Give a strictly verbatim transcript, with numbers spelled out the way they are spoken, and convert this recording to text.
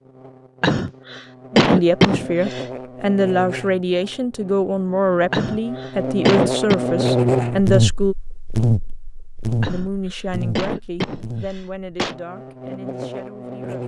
the atmosphere and allows radiation to go on more rapidly at the Earth's surface and thus cool. The moon is shining brightly than when it is dark and in the shadow of the Earth.